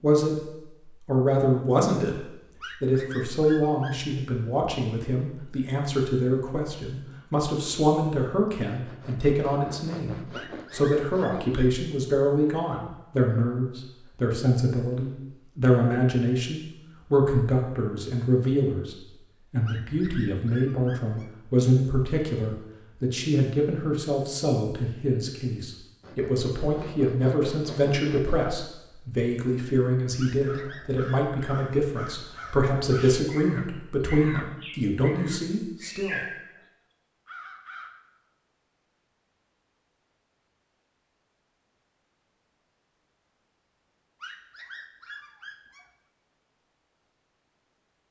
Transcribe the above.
Was it, or rather wasn't it, that if for so long she had been watching with him, the answer to their question must have swum into her ken and taken on its name, so that her occupation was verily gone? Their nerves, their sensibility, their imagination were conductors and revealers, and the beauty of May Bartrum was in particular that she had given herself so to his case. It was a point he had never since ventured to press, vaguely fearing as he did that it might become a difference, perhaps a disagreement, between them. Don't you see? Still.